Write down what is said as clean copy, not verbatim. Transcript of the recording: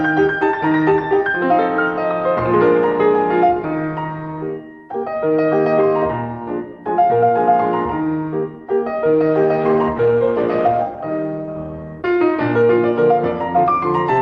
(no speech)